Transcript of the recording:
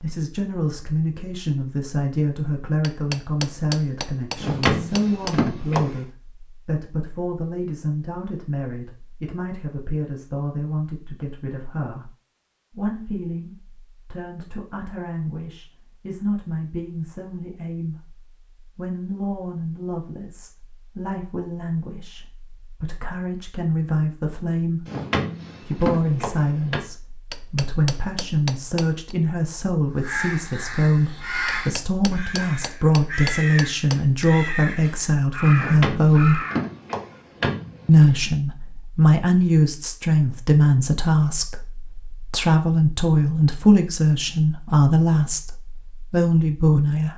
Mrs. General's communication of this idea to her clerical and commissariat connection was so warmly applauded, that but for the lady's undoubted merit it might have appeared as though they wanted to get rid of her. "One feeling turned to utter anguish is not my being's only aim. When lorn and loveless, life will languish, but courage can revive the flame." She bore in silence, but when passion surged in her soul with ceaseless foam, the storm at last brought desolation and drove her exiled from her home. Nation, my unused strength demands a task. Travel and toil and full exertion are the last, only boon I